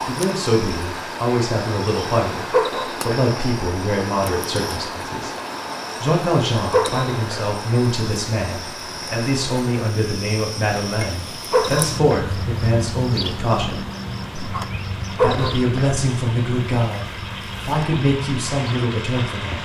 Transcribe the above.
Even if so be it, always happened a little quieter, but like people in very moderate circumstances. Jean Valjean, finding himself known to this man, at least only under the name of Madeleine, thenceforth advanced only with caution. That would be a blessing from the good God. If I could make you some little return for that.